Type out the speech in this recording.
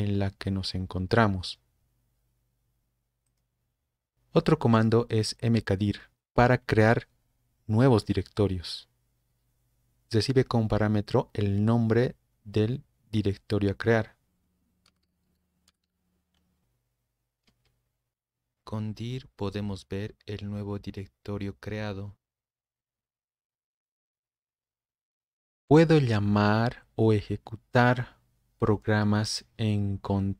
en la que nos encontramos. Otro comando es mkdir para crear nuevos directorios. Recibe como parámetro el nombre del directorio a crear. Con dir podemos ver el nuevo directorio creado. Puedo llamar o ejecutar programas en control